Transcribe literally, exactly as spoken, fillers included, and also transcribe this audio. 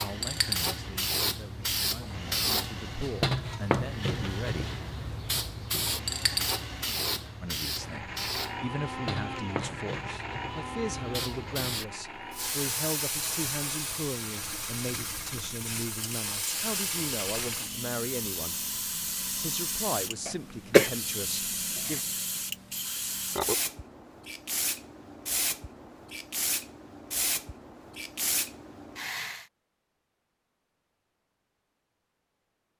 I'll lengthen this lead so that we can run into the pool, and then we'll be ready. One of these things, even if we have to use force. My fears, however, were groundless, for he held up his two hands imploringly and made his petition in a moving manner. How did you know I wanted to marry anyone? His reply was simply contemptuous. Give